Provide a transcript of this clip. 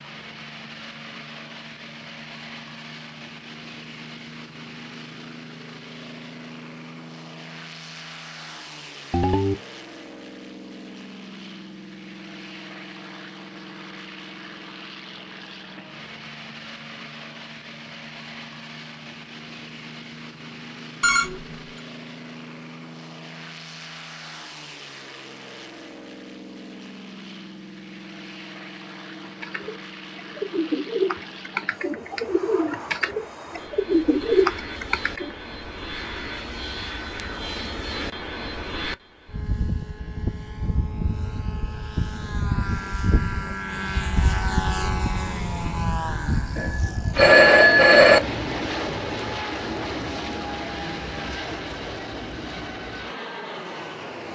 (no speech)